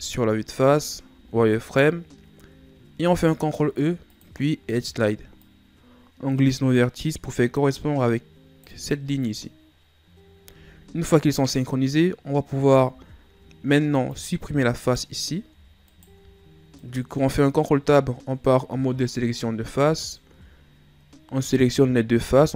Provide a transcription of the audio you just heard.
sur la vue de face, wireframe, et on fait un CTRL E, puis Edge Slide. On glisse nos vertices pour faire correspondre avec cette ligne ici. Une fois qu'ils sont synchronisés, on va pouvoir maintenant supprimer la face ici. Du coup, on fait un CTRL Tab, on part en mode de sélection de face. On sélectionne les deux faces.